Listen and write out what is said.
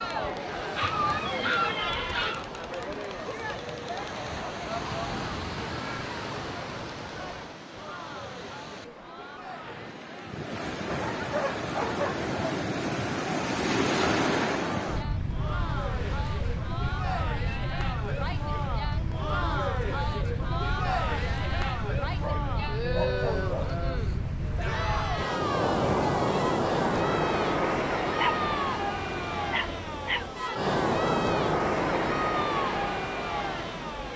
(no speech)